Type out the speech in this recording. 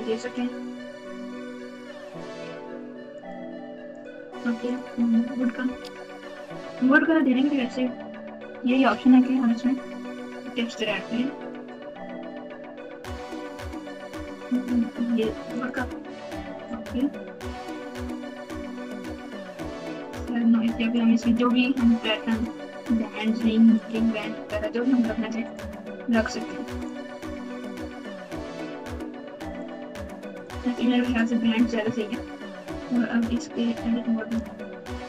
दे सकें। Okay, would का दे देंगे वैसे। यही ऑप्शन है कि हम इसमें टेक्स्ट ऐड करें। ये वुड का ओके नॉइस या फिर हम इसमें जो भी हम pattern band ring string band वगैरह जो भी हम रखना चाहें रख सकते हैं। मेरे ख्याल से बैंड ज़्यादा सही है। और अब इसके एडिट मोड में